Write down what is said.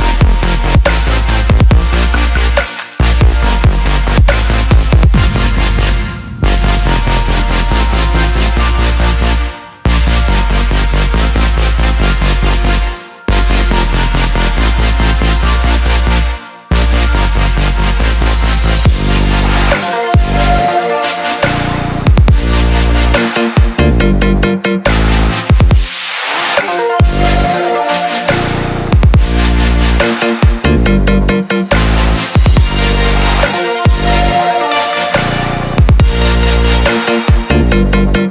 (no speech)